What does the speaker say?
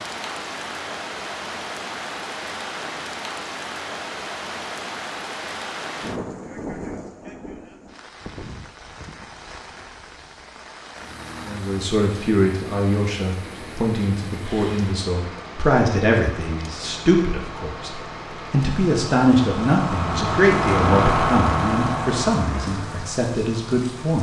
The sword of fury to Alyosha, pointing to the poor imbecile. Surprised at everything is stupid, of course. And to be astonished at nothing is a great deal more common, and for some reason accepted as good form.